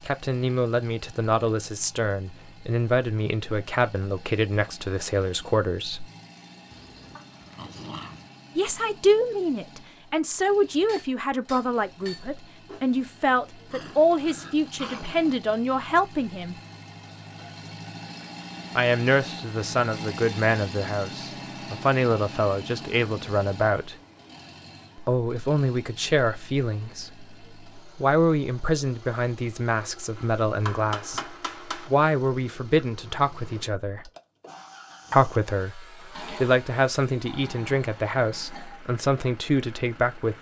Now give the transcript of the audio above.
Captain Nemo led me to the Nautilus's stern and invited me into a cabin located next to the sailors' quarters. Yes, I do mean it. And so would you if you had a brother like Rupert, and you felt that all his future depended on your helping him. I am nurse to the son of the good man of the house, a funny little fellow just able to run about. Oh, if only we could share our feelings. Why were we imprisoned behind these masks of metal and glass? Why were we forbidden to talk with each other? Talk with her. They'd like to have something to eat and drink at the house, and something too to take back with